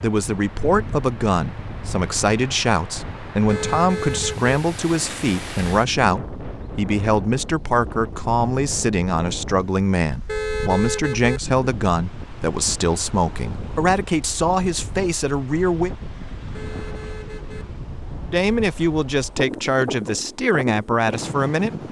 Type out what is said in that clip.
There was the report of a gun, some excited shouts, and when Tom could scramble to his feet and rush out, he beheld Mr. Parker calmly sitting on a struggling man, while Mr. Jenks held a gun that was still smoking. Eradicate saw his face at a rear window. Damon, if you will just take charge of the steering apparatus for a minute.